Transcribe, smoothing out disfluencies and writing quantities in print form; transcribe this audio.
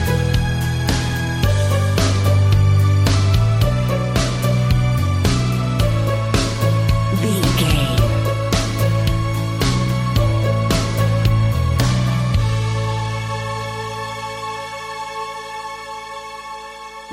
(no speech)